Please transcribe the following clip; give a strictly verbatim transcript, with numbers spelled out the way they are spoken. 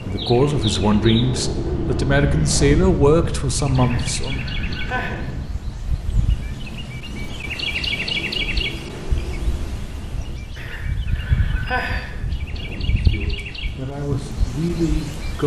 In the course of his wanderings, that American sailor worked for some months on... that I was really